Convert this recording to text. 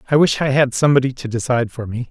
I wish I had somebody to decide for me.